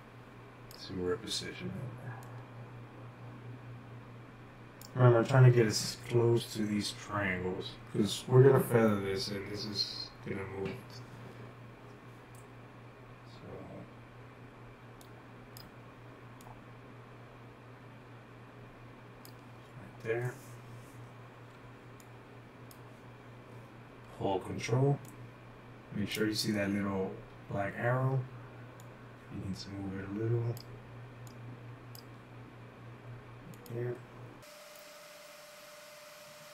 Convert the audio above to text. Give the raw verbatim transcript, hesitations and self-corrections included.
Zero precision. Remember, I'm trying to get as close to these triangles because we're gonna feather this, and this is gonna move. There. Hold control. Make sure you see that little black arrow. You need to move it a little. Here.